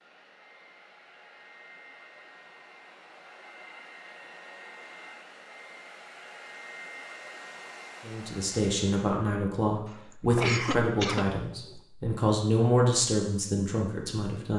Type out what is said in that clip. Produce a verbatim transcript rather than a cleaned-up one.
To the station about nine o'clock with incredible tidings, and caused no more disturbance than drunkards might have done.